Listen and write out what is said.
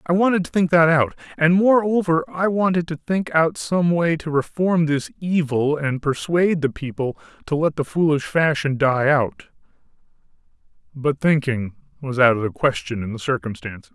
I wanted to think that out, and moreover, I wanted to think out some way to reform this evil and persuade the people to let the foolish fashion die out. But thinking was out of the question in the circumstances.